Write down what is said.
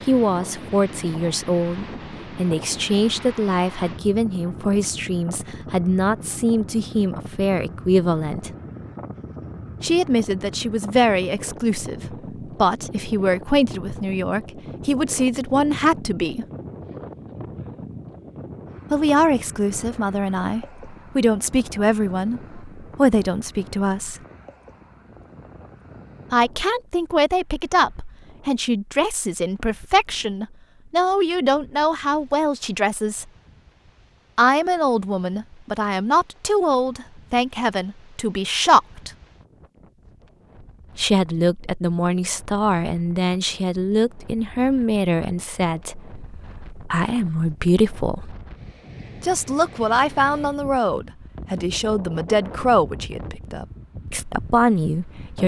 He was 40 years old, and the exchange that life had given him for his dreams had not seemed to him a fair equivalent. She admitted that she was very exclusive, but if he were acquainted with New York, he would see that one had to be. Well, we are exclusive, Mother and I. We don't speak to everyone, or they don't speak to us. I can't think where they pick it up, and she dresses in perfection. No, you don't know how well she dresses. I am an old woman, but I am not too old, thank heaven, to be shocked. She had looked at the morning star, and then she had looked in her mirror and said, I am more beautiful. Just look what I found on the road. And he showed them a dead crow which he had picked up. Upon you, your